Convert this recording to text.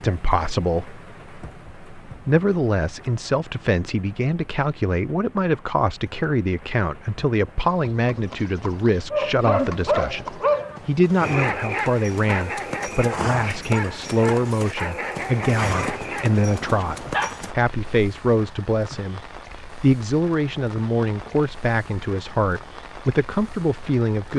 It's impossible. Nevertheless, in self-defense he began to calculate what it might have cost to carry the account until the appalling magnitude of the risk shut off the discussion. He did not know how far they ran, but at last came a slower motion, a gallop, and then a trot. Happy Face rose to bless him. The exhilaration of the morning coursed back into his heart, with a comfortable feeling of good